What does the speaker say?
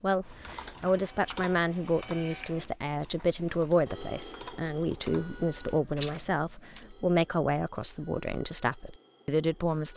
Well, I will dispatch my man who brought the news to Mr. Eyre to bid him to avoid the place, and we two, Mr. Alban and myself, will make our way across the border into Stafford. Neither did poor Mr.